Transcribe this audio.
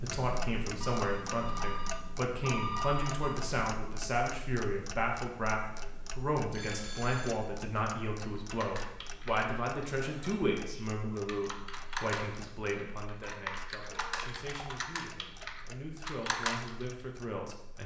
The taunt came from somewhere in front of him, but came plunging toward the sound with the savage fury of baffled wrath, hurled against a blank wall that did not yield to his blow. "Why divide the treasure 2 ways?" murmured Leloup, wiping his blade upon the dead man's doublet. Sensation was new to him, a new thrill to one who lived for thrills, and